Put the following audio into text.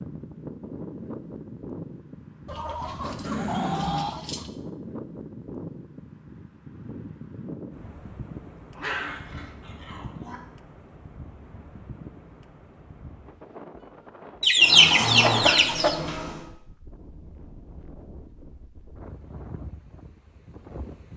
(no speech)